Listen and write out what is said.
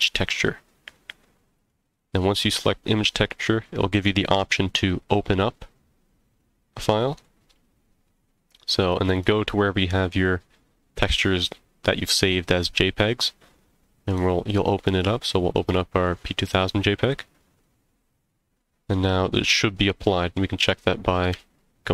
texture. And once you select image texture, it'll give you the option to open up a file. So, and then go to wherever you have your textures that you've saved as JPEGs, and you'll open it up. So we'll open up our P2000 JPEG. And now it should be applied, and we can check that by